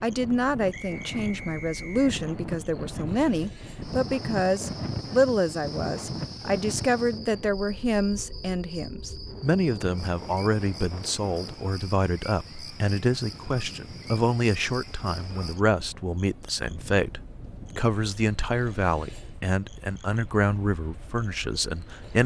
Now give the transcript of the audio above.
I did not, I think, change my resolution because there were so many, but because, little as I was, I discovered that there were hymns and hymns. Many of them have already been sold or divided up, and it is a question of only a short time when the rest will meet the same fate. It covers the entire valley, and an underground river furnishes an